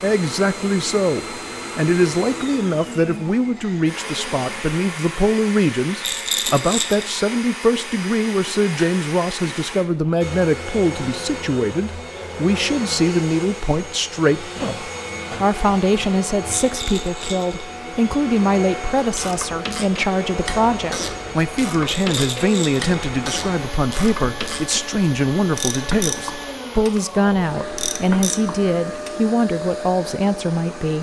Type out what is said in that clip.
Exactly so. And it is likely enough that if we were to reach the spot beneath the polar regions, about that 71st degree where Sir James Ross has discovered the magnetic pole to be situated, we should see the needle point straight up. Our Foundation has had 6 people killed, including my late predecessor, in charge of the project. My feverish hand has vainly attempted to describe upon paper its strange and wonderful details. Pulled his gun out, and as he did, he wondered what Ulf's answer might be.